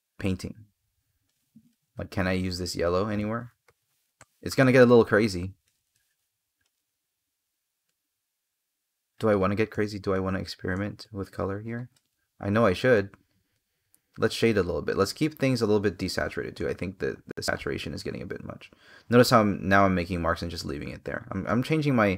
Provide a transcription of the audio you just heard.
painting. Like, can I use this yellow anywhere? It's gonna get a little crazy. Do I want to get crazy? Do I want to experiment with color here? I know I should. Let's shade a little bit. Let's keep things a little bit desaturated too. I think that the saturation is getting a bit much. Notice how now I'm making marks and just leaving it there. I'm changing my